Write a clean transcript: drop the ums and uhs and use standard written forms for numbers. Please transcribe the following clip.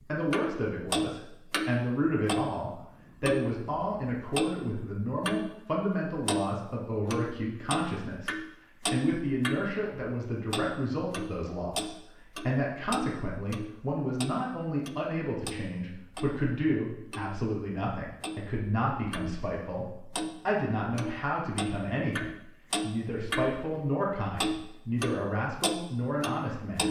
And the worst of it was, and the root of it all, that it was all in accord with the normal fundamental laws of overacute consciousness, and with the inertia that was the direct result of those laws, and that consequently one was not only unable to change, but could do absolutely nothing. I could not become spiteful. I did not know how to become anything, neither spiteful nor kind, neither a rascal nor an honest man.